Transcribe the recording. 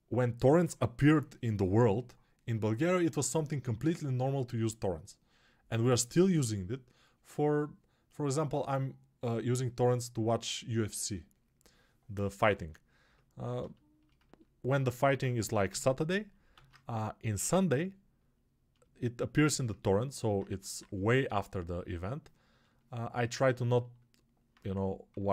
when torrents appeared in the world, in Bulgaria it was something completely normal to use torrents. And we are still using it. For example, I'm using torrents to watch UFC, the fighting. When the fighting is like Saturday, in Sunday, it appears in the torrent, so it's way after the event. I try to not, you know, watch